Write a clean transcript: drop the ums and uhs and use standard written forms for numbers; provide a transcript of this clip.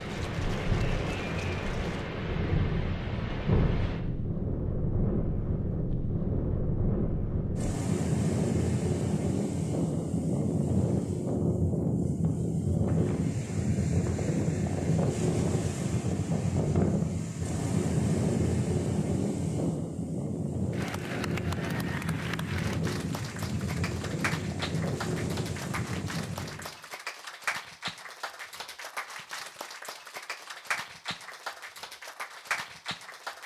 (no speech)